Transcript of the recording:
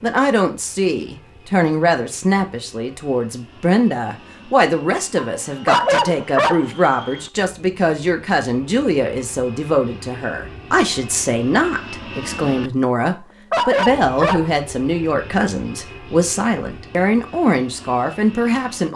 But I don't see, turning rather snappishly towards Brenda, why the rest of us have got to take up Ruth Roberts just because your cousin Julia is so devoted to her. I should say not, exclaimed Nora. But Belle, who had some New York cousins, was silent, wearing an orange scarf and perhaps an